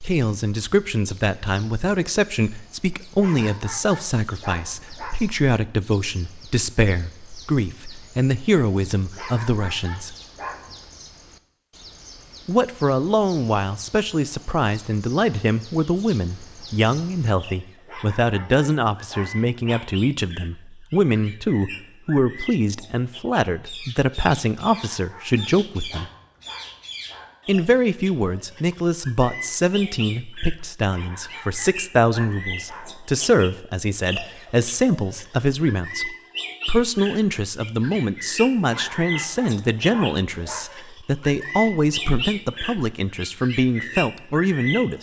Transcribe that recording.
Tales and descriptions of that time, without exception, speak only of the self-sacrifice, patriotic devotion, despair, grief, and the heroism of the Russians. What for a long while specially surprised and delighted him were the women, young and healthy, without a dozen officers making up to each of them. Women, too, who were pleased and flattered that a passing officer should joke with them. In very few words, Nicholas bought 17 picked stallions for 6,000 rubles, to serve, as he said, as samples of his remounts. Personal interests of the moment so much transcend the general interests that they always prevent the public interest from being felt or even noticed.